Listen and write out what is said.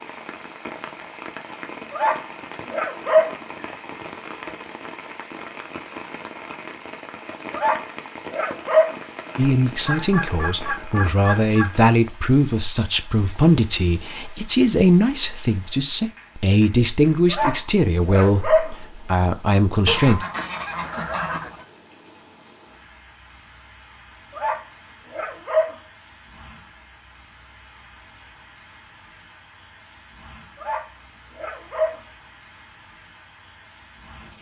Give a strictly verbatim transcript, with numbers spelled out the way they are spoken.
An exciting cause, or rather a valid proof of such profundity, it is a nice thing to say. A distinguished exterior will... Uh, I am constrained.